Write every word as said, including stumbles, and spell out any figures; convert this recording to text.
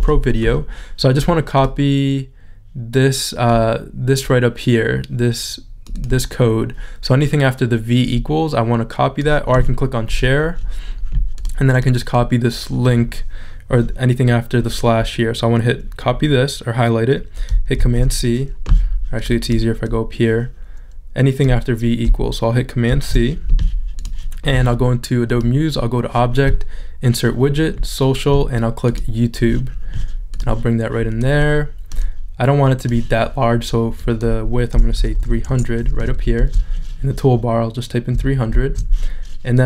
Pro Video. So I just want to copy this uh, this right up here, this this code. So anything after the V equals, I want to copy that, or I can click on share, and then I can just copy this link or anything after the slash here. So I want to hit copy this or highlight it, hit Command C. Actually, it's easier if I go up here. Anything after V equals. So I'll hit Command C, and I'll go into Adobe Muse. I'll go to Object, Insert Widget, Social, and I'll click YouTube. And I'll bring that right in there. I don't want it to be that large, so for the width, I'm going to say three hundred right up here. In the toolbar, I'll just type in three hundred.